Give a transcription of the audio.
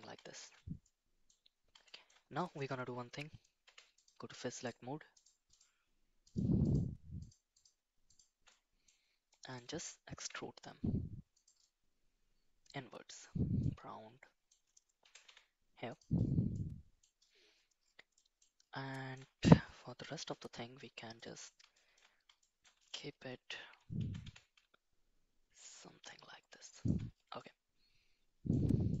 like this. Now we're gonna do one thing. Go to face select mode and just extrude them inwards, round here. And for the rest of the thing, we can just keep it something like this. Okay.